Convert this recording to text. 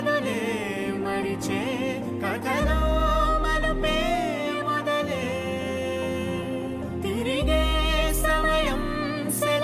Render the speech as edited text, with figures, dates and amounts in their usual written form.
(no speech)